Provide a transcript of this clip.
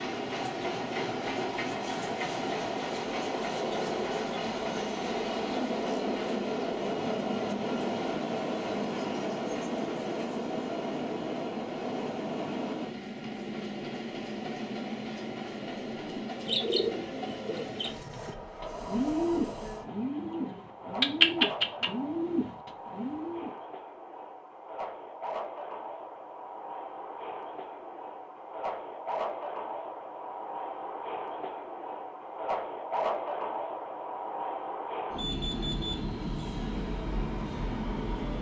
(no speech)